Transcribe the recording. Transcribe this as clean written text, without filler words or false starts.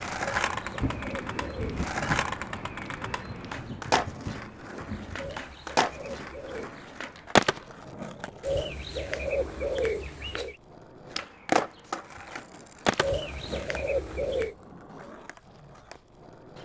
(no speech)